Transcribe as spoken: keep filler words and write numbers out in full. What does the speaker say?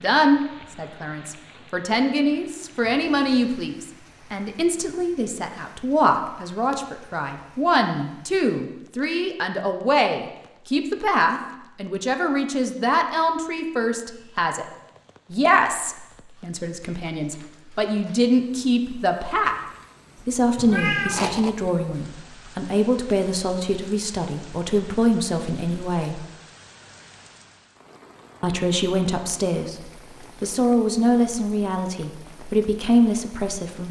"Done," said Clarence. "For ten guineas, for any money you please." And instantly they set out to walk, as Rochfort cried, "One, two, three, and away! Keep the path, and whichever reaches that elm tree first has it." "Yes," answered his companions, "but you didn't keep the path." This afternoon he sat in the drawing room, unable to bear the solitude of his study or to employ himself in any way. Later, as she went upstairs, the sorrow was no less in reality, but it became less oppressive from